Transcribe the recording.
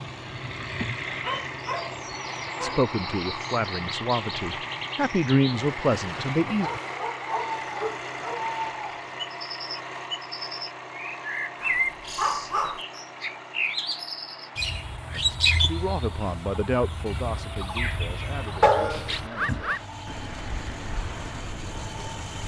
Spoken to with flattering suavity, happy dreams were pleasant, and they eased. To be wrought upon by the doubtful gossiping details added to